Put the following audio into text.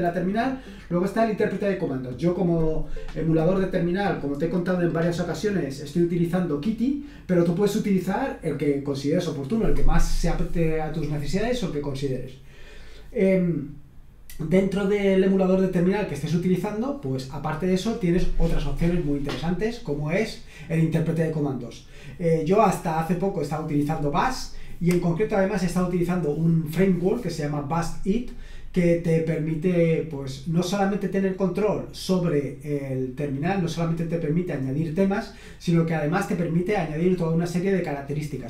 la terminal. Luego está el intérprete de comandos. Yo como emulador de terminal, como te he contado en varias ocasiones, estoy utilizando Kitty, pero tú puedes utilizar el que consideres oportuno, el que más se adapte a tus necesidades o el que consideres. Dentro del emulador de terminal que estés utilizando, pues aparte de eso tienes otras opciones muy interesantes, como es el intérprete de comandos. Yo hasta hace poco estaba utilizando Bash, y en concreto además he estado utilizando un framework que se llama BashIt, que te permite pues no solamente tener control sobre el terminal, no solamente te permite añadir temas, sino que además te permite añadir toda una serie de características.